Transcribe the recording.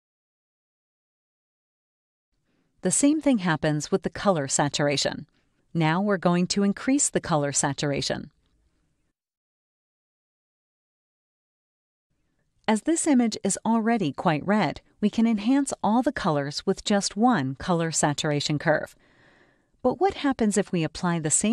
The same thing happens with the color saturation. Now we're going to increase the color saturation. As this image is already quite red, we can enhance all the colors with just one color saturation curve. But what happens if we apply the same